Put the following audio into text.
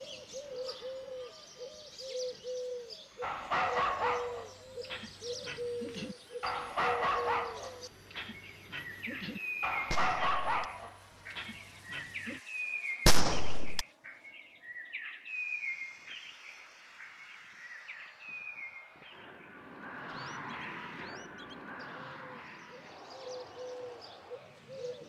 (no speech)